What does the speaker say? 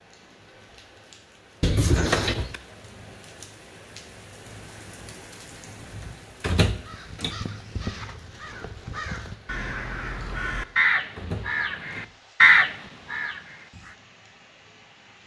(no speech)